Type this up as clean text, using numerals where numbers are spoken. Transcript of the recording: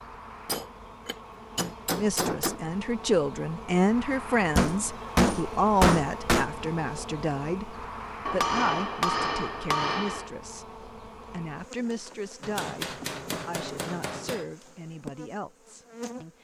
Mistress and her children and her friends, who all met after Master died, but I was to take care of Mistress. And after Mistress died, I should not serve anybody else.